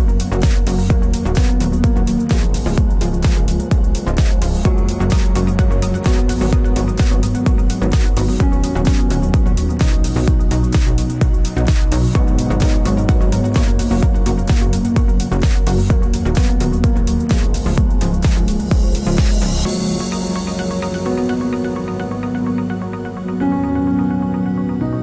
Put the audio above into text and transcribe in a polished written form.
(no speech)